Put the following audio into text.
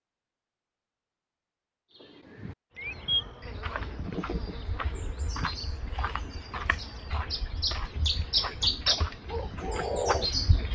(no speech)